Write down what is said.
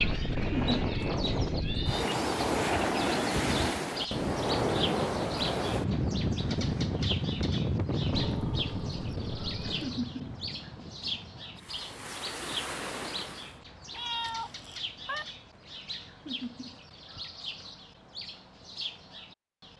(no speech)